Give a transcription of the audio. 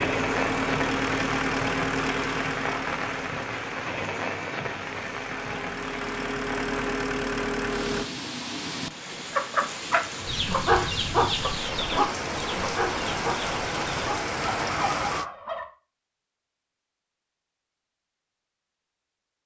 (no speech)